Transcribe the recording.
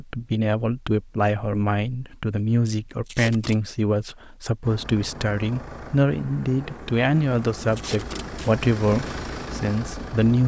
being able to apply her mind to the music or painting she was supposed to be studying, nor indeed to any other subject, whatever, since the new